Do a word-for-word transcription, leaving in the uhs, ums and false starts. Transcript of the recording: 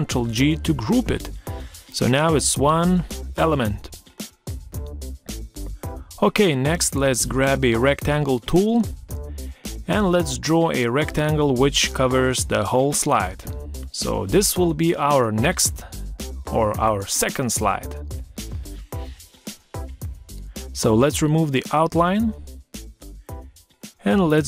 control G to group it. So now it's one element. Okay, next let's grab a rectangle tool and let's draw a rectangle which covers the whole slide. So this will be our next or our second slide. So let's remove the outline and let's